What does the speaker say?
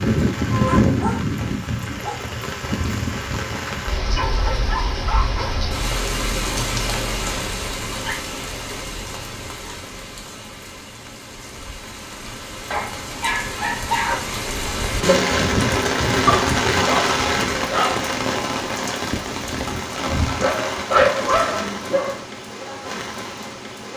(no speech)